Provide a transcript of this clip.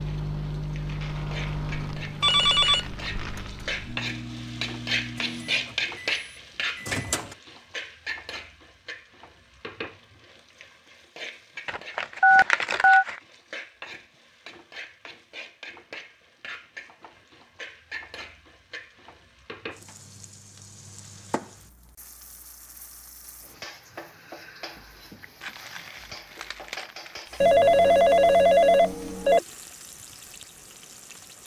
(no speech)